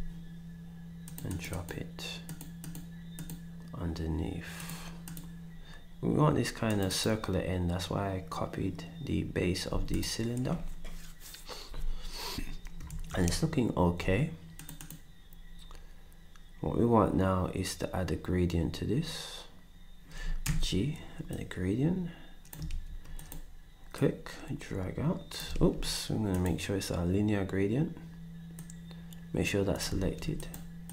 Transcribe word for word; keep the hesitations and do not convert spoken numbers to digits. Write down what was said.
and drop it underneath. We want this kind of circular end, that's why I copied the base of the cylinder, and it's looking okay. What we want now is to add a gradient to this. G and a gradient. Click, drag out. Oops, I'm going to make sure it's a linear gradient. Make sure that's selected.